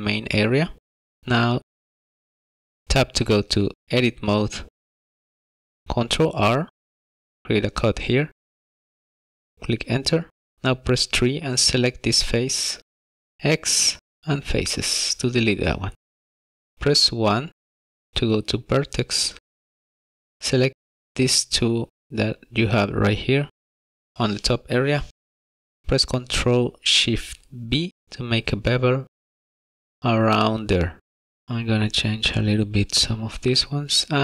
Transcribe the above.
main area. Now tap to go to edit mode, Ctrl R, create a cut here, click enter. Now press 3 and select this face, X and faces to delete that one. Press 1 to go to vertex, select these two that you have right here on the top area. Press Ctrl Shift B to make a bevel around there. I'm gonna change a little bit some of these ones.